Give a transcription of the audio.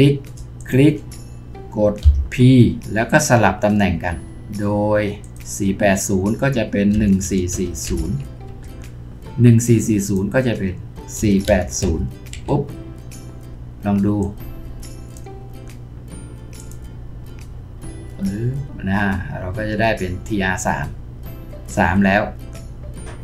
คลิกกด P แล้วก็สลับตำแหน่งกันโดย480ก็จะเป็น1440 1440ก็จะเป็น480ปุ๊บลองดูเราก็จะได้เป็น TR3 แล้ว